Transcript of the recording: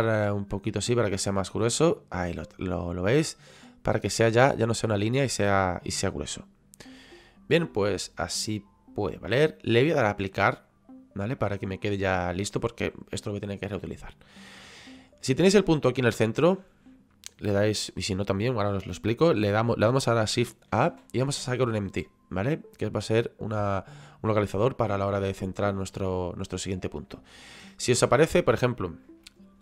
un poquito así para que sea más grueso. Ahí lo veis. Para que sea ya no sea una línea y sea grueso. Bien, pues así puede valer. Le voy a dar a aplicar, ¿vale? Para que me quede ya listo, porque esto lo voy a tener que reutilizar. Si tenéis el punto aquí en el centro, le dais, y si no también, ahora os lo explico, le damos ahora Shift A y vamos a sacar un empty, ¿vale? Que va a ser un localizador para la hora de centrar nuestro siguiente punto. Si os aparece, por ejemplo,